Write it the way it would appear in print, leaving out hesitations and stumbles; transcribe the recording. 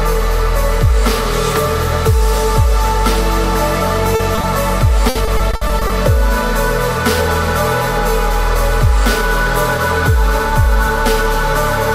(no speech)